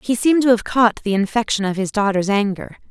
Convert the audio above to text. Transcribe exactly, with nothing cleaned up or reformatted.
He seemed to have caught the infection of his daughter's anger.